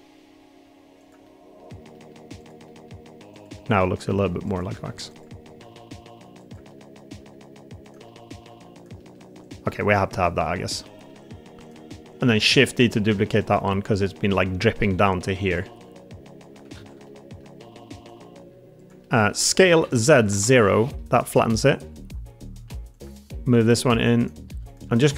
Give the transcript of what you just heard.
Now it looks a little bit more like wax. Okay, we have to have that, I guess. And then Shift D to duplicate that one, because it's been like dripping down to here. Scale Z0, that flattens it. Move this one in. I'm just